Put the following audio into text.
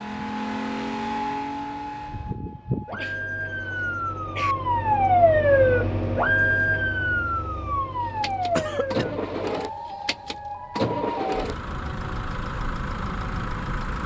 (no speech)